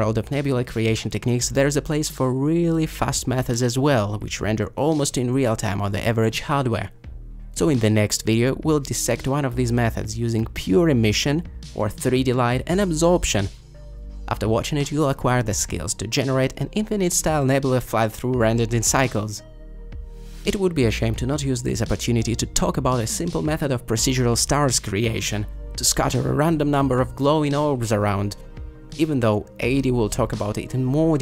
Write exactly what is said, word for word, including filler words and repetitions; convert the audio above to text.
world of nebula creation techniques, there's a place for really fast methods as well, which render almost in real time on the average hardware. So in the next video, we'll dissect one of these methods using pure emission, or three D light, and absorption. After watching it, you'll acquire the skills to generate an infinite-style nebula fly-through rendered in cycles. It would be a shame to not use this opportunity to talk about a simple method of procedural stars creation, to scatter a random number of glowing orbs around, even though A D will talk about it in more